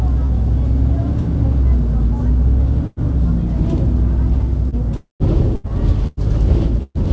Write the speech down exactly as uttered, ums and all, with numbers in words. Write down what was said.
(no speech)